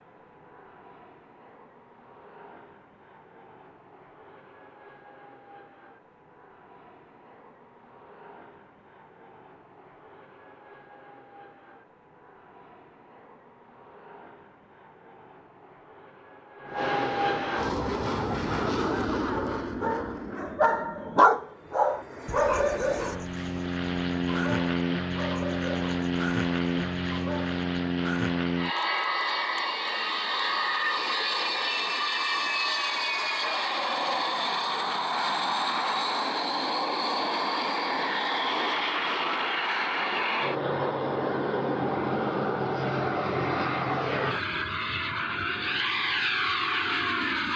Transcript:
(no speech)